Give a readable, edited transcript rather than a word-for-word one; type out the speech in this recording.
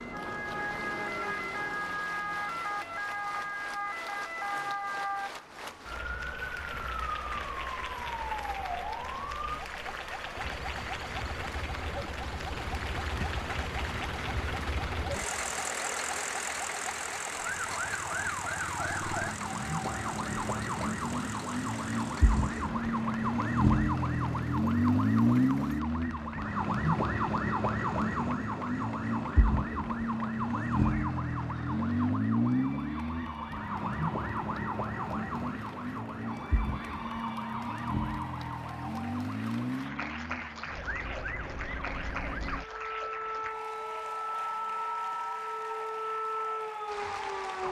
(no speech)